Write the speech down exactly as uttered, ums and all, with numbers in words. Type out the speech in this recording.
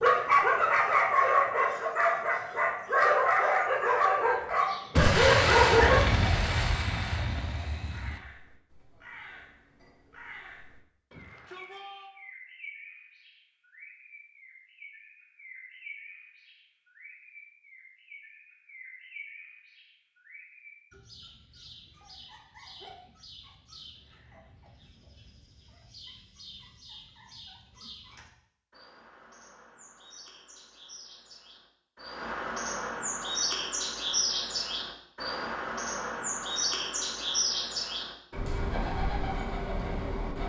(no speech)